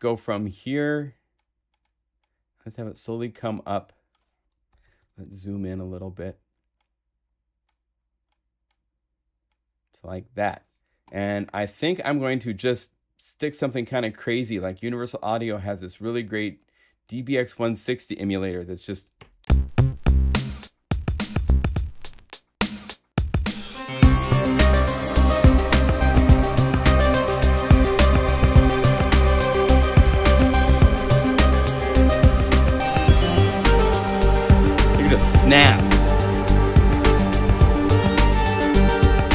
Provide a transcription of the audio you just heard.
go from here. Let's have it slowly come up. Let's zoom in a little bit. So like that. And I think I'm going to just stick something kind of crazy. Like Universal Audio has this really great DBX160 emulator that's just... snap.